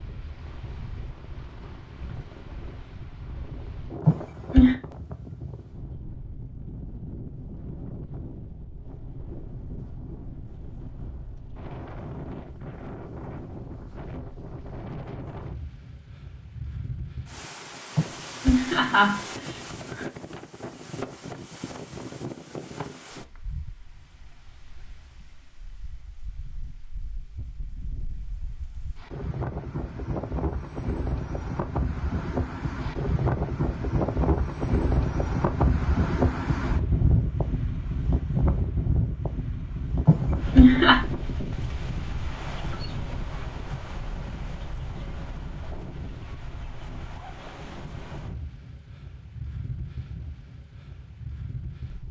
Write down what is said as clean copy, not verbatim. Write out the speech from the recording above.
(no speech)